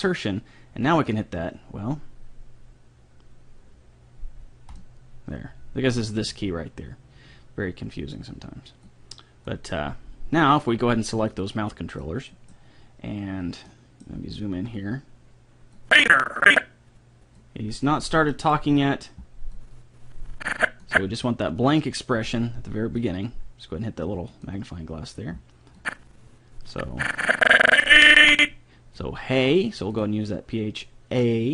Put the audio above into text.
insertion, and now we can hit that. Well, there. I guess it's this key right there. Very confusing sometimes. But now if we go ahead and select those mouth controllers, and let me zoom in here. He's not started talking yet, so we just want that blank expression at the very beginning. Just go ahead and hit that little magnifying glass there. So hey, so we'll go ahead and use that PHA.